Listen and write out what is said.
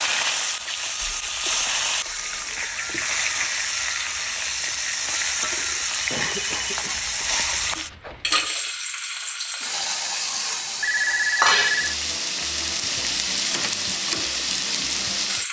(no speech)